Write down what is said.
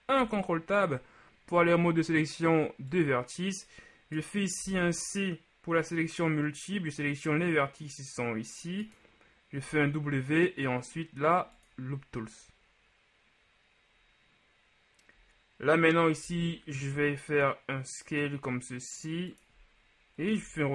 un CTRL-TAB pour aller en mode de sélection de vertices. Je fais ici un C pour la sélection multiple, je sélectionne les vertices qui sont ici. Je fais un W et ensuite là, Loop Tools. Là maintenant ici, je vais faire un scale comme ceci. Et je fais un